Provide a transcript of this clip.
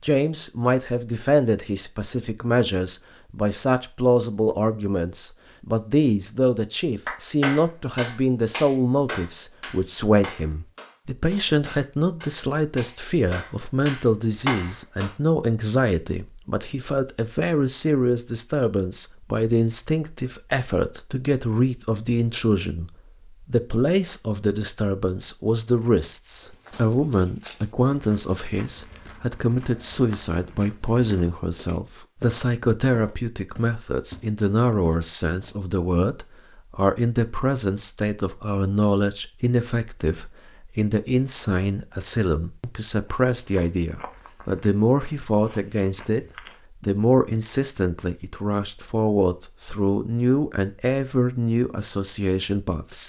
James might have defended his pacific measures by such plausible arguments, but these, though the chief, seem not to have been the sole motives which swayed him. The patient had not the slightest fear of mental disease and no anxiety, but he felt a very serious disturbance by the instinctive effort to get rid of the intrusion. The place of the disturbance was the wrists. A woman, acquaintance of his, had committed suicide by poisoning herself. The psychotherapeutic methods, in the narrower sense of the word, are in the present state of our knowledge ineffective in the insane asylum to suppress the idea, but the more he fought against it, the more insistently it rushed forward through new and ever new association paths.